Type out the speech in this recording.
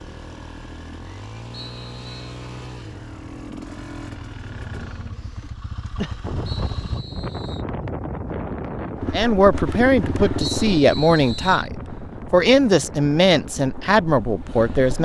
And we're preparing to put to sea at morning tide. For in this immense and admirable port there is